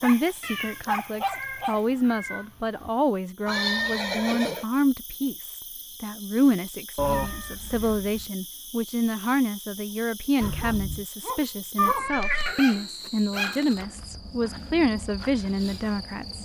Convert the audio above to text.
From this secret conflict, always muzzled but always growing, was born armed peace, that ruinous experience of civilization which in the harness of the European cabinets is suspicious in itself. Genius in the Legitimists was clearness of vision in the Democrats.